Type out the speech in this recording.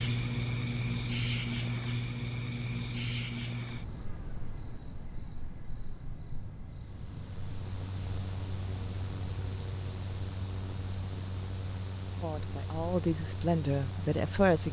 By all this splendor that at first